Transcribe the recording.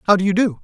How do you do?